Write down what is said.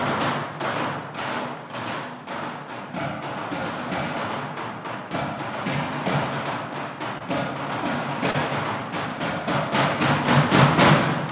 (no speech)